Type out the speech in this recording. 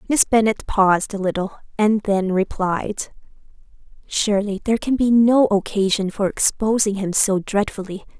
Miss Bennet paused a little and then replied, "Surely there can be no occasion for exposing him so dreadfully